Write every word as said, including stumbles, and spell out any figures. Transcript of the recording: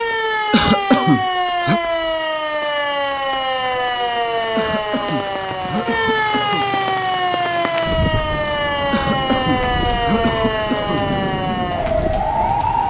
(no speech)